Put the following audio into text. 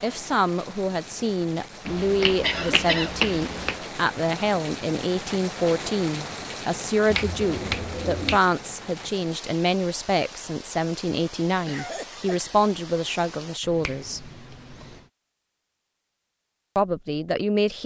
If some who had seen Louis XVII at the helm in 1814 assured the Duke that France had changed in many respects since 1789, he responded with a shrug of the shoulders. Probably that you made